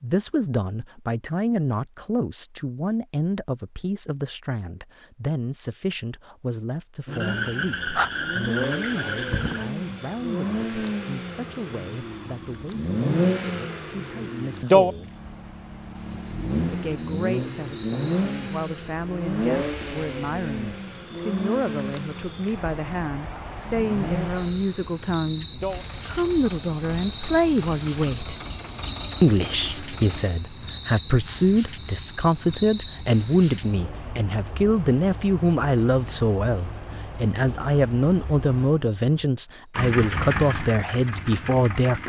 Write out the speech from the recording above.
This was done by tying a knot close to one end of a piece of the strand. Then sufficient was left to form the loop, and the remainder was wound round the loop in such a way that the weight allowed it to tighten its hold. It gave great satisfaction, while the family and guests were admiring it. Signora Vallejo took me by the hand, saying in her own musical tongue, "Come, little daughter, and play while you wait." "English," he said, "have pursued, discomfited, and wounded me, and have killed the nephew whom I loved so well. And as I have none other mode of vengeance, I will cut off their heads before their